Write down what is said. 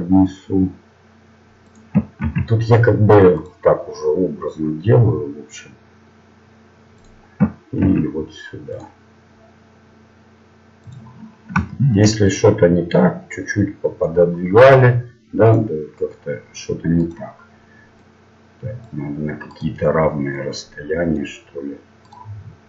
внесу. Тут я как бы так уже образно делаю, в общем. И вот сюда. Если что-то не так, чуть-чуть пододвигали, да, как-то что-то не так. Надо на какие-то равные расстояния, что ли.